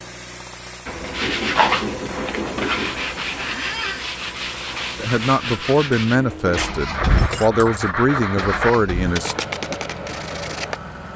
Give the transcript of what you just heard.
It had not before been manifested, while there was a breathing of authority in his